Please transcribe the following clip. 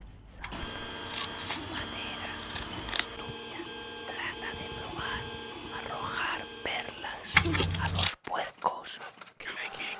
Esa manera tuya trata de probar arrojar perlas a los puercos.